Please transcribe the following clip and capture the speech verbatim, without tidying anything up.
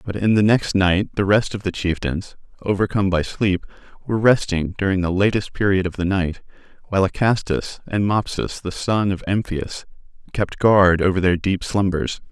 But in the next night, the rest of the chieftains, overcome by sleep, were resting during the latest period of the night, while Acastus and Mopsus the son of Amphius kept guard over their deep slumbers.